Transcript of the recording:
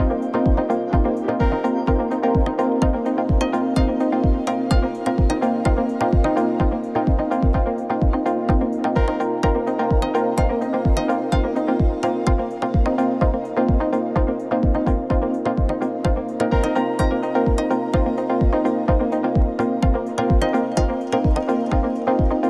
(no speech)